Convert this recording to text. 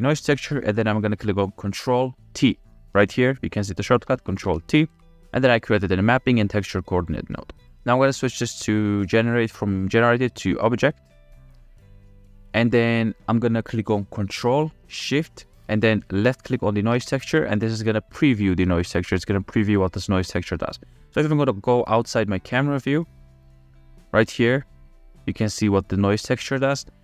noise texture, and then I'm going to click on Control T. Right here, you can see the shortcut, Control T. And then I created a mapping and texture coordinate node. Now I'm going to switch this to generate, from generated to object. And then I'm going to click on Control Shift and then left click on the noise texture. And this is going to preview the noise texture. It's going to preview what this noise texture does. So if I'm going to go outside my camera view, right here, you can see what the noise texture does.